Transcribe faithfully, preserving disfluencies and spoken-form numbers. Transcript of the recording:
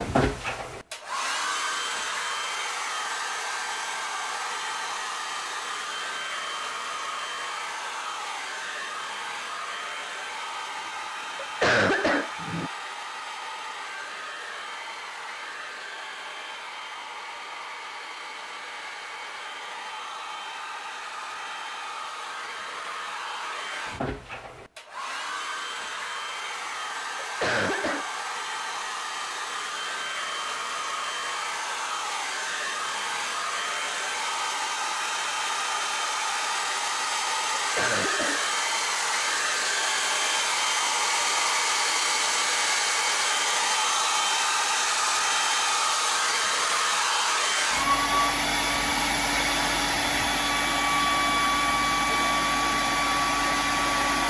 (no speech)